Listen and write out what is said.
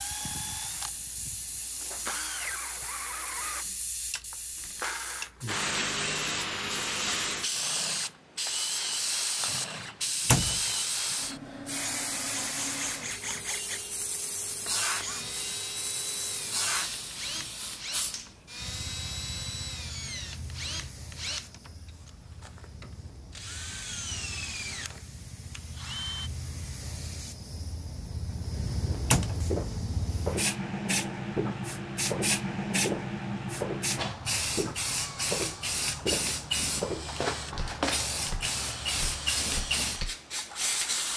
(no speech)